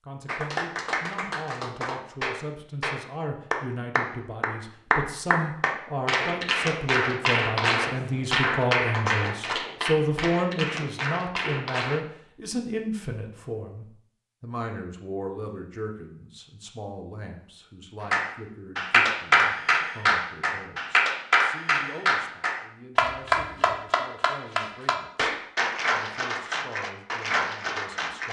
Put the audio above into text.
Consequently, not all intellectual substances are united to bodies, but some are quite separated from bodies, and these we call angels. So the form which is not in matter is an infinite form. The miners wore leather jerkins and small lamps whose light flickered quickly on their heads. See the oldest spot in the entire city was not aflame with radiance.